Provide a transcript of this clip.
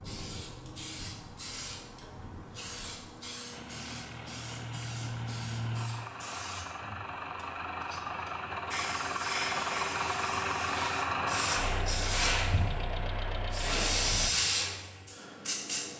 (no speech)